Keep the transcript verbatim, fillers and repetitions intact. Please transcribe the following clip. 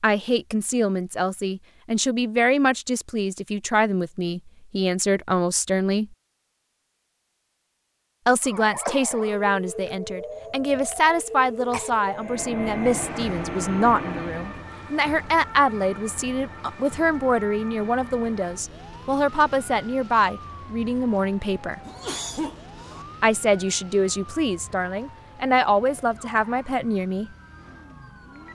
"I hate concealments, Elsie, and shall be very much displeased if you try them with me," he answered, almost sternly. Elsie glanced hastily around as they entered, and gave a satisfied little sigh on perceiving that Miss Stevens was not in the room, and that her Aunt Adelaide was seated with her embroidery near one of the windows, while her papa sat nearby, reading the morning paper. "I said you should do as you please, darling, and I always love to have my pet near me."